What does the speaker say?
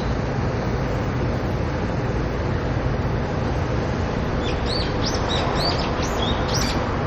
(no speech)